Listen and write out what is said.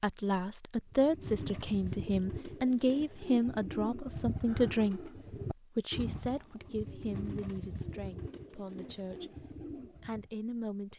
At last a third sister came to him and gave him a drop of something to drink, which she said would give him the needed strength upon the church, and in a moment